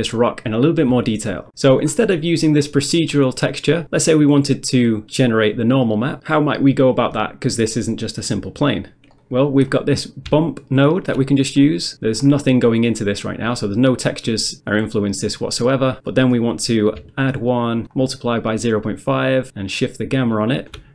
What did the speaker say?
this rock in a little bit more detail. So instead of using this procedural texture, let's say we wanted to generate the normal map. How might we go about that? Because this isn't just a simple plane. Well, we've got this bump node that we can just use. There's nothing going into this right now, so there's no textures or influence this whatsoever. But then we want to add one, multiply by 0.5 and shift the gamma on it.